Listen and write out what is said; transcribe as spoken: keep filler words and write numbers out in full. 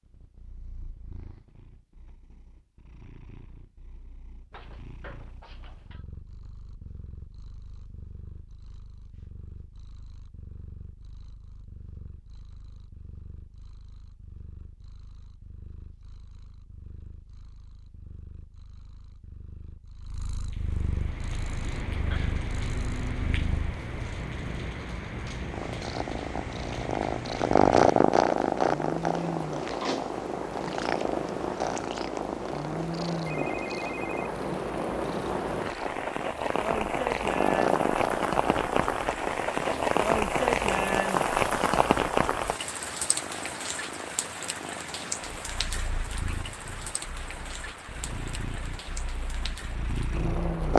(no speech)